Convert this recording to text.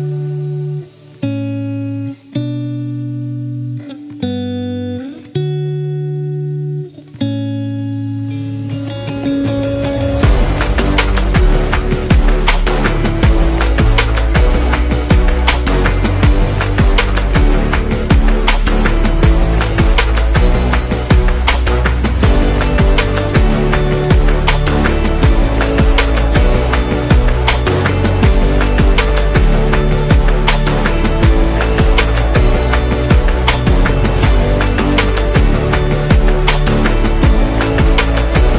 (no speech)